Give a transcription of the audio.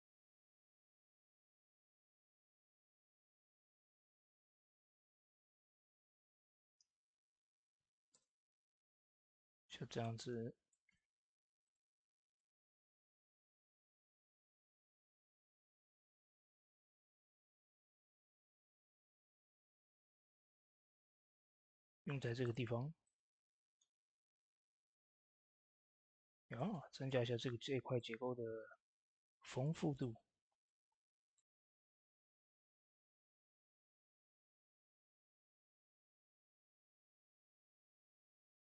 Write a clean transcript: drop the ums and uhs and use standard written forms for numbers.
就这样子。用在这个地方，增加一下这一块结构的丰富度。